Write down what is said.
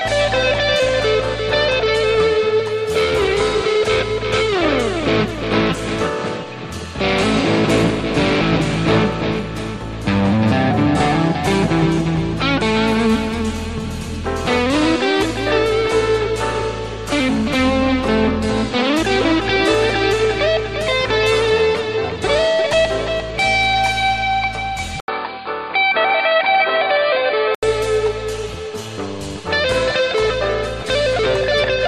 (no speech)